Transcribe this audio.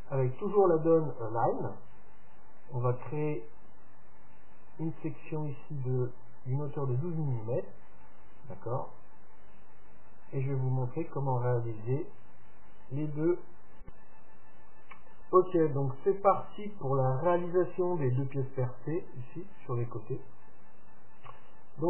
avec toujours la donne line. On va créer une section ici d'une hauteur de 12 mm. D'accord. Et je vais vous montrer comment réaliser les deux. Ok, donc c'est parti pour la réalisation des deux pièces percées ici sur les côtés.